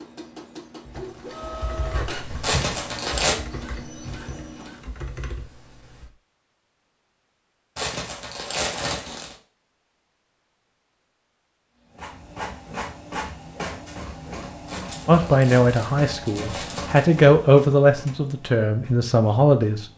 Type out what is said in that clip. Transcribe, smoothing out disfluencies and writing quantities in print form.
Aunt Bino at a high school had to go over the lessons of the term in the summer holidays.